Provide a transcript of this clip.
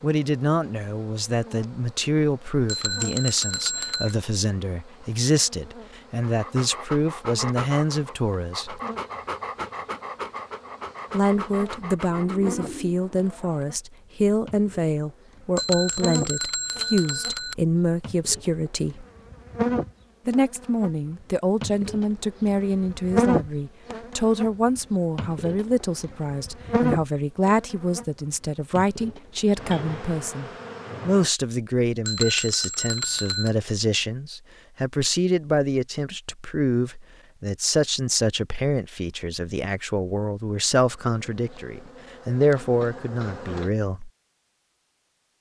What he did not know was that the material proof of the innocence of the fazender existed, and that this proof was in the hands of Torres. Landward, the boundaries of field and forest, hill and vale, were all blended, fused in murky obscurity. The next morning, the old gentleman took Marian into his library, told her once more how very little surprised, and how very glad he was that instead of writing, she had come in person. Most of the great ambitious attempts of metaphysicians have proceeded by the attempt to prove that such and such apparent features of the actual world were self-contradictory, and therefore could not be real.